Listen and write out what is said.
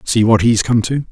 See what he's come to?